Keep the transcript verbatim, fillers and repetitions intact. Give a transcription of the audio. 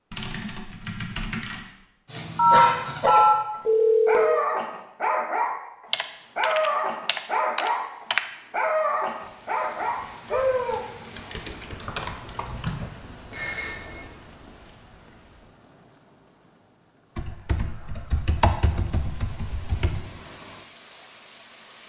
(no speech)